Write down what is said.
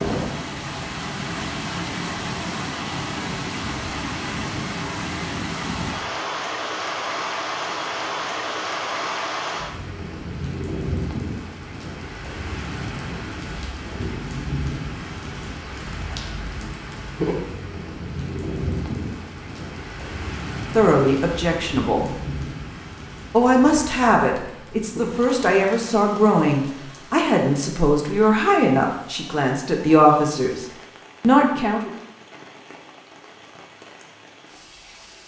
Thoroughly objectionable. Oh, I must have it. It's the first I ever saw growing. I hadn't supposed we were high enough. She glanced at the officers. Not counting.